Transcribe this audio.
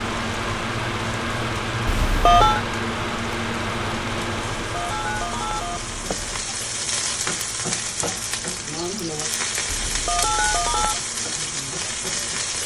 (no speech)